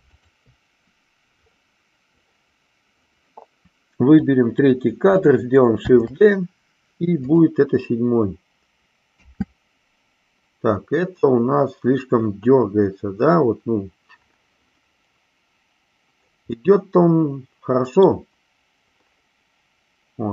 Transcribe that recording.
Выберем третий кадр, сделаем Shift-D, и будет это 7. Так, это у нас слишком дергается, да, вот, ну, идет он хорошо.